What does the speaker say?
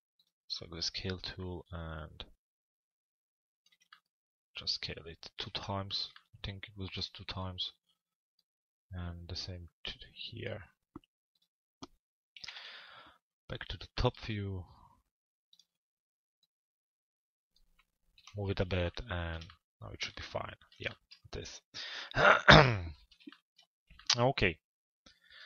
select the scale tool and just scale it 2 times. I think it was just 2 times, and the same to here. Back to the top view, move it a bit, and now it should be fine. Yeah, it is. Okay.